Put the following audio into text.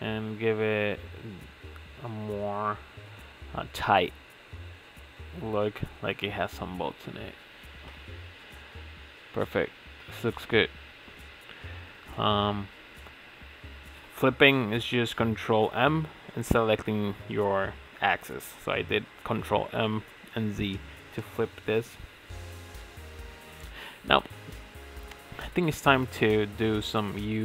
and give it a more tight look, like it has some bolts in it. Perfect. This looks good. Flipping is just Control M and selecting your axis. So I did Control M and Z to flip this. Now I think it's time to do some